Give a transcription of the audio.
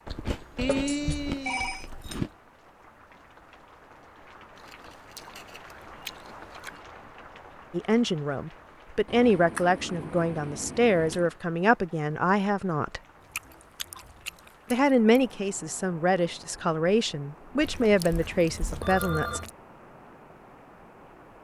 The engine room, but any recollection of going down the stairs or of coming up again I have not. They had in many cases some reddish discoloration, which may have been the traces of betel nuts.